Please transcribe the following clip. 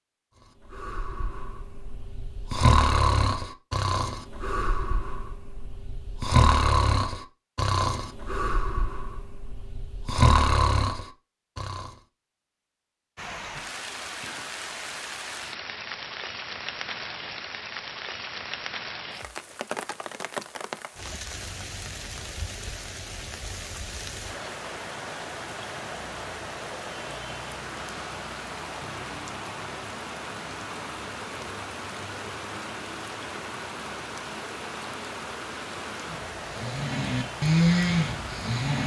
(no speech)